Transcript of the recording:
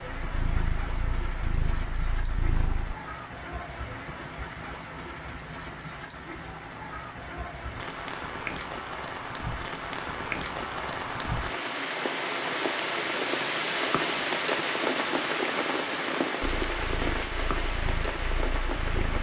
(no speech)